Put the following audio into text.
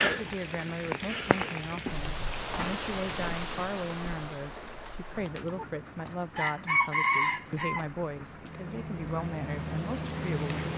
Because your grandmother was most kind to me often, and when she lay dying far away in Nuremberg, she prayed that little Fritz might love God and tell the truth. You hate my boys, because they can be well-mannered and most agreeable when